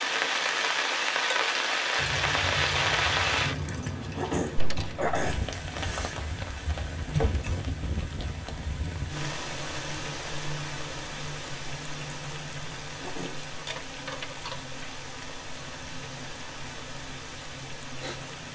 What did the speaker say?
(no speech)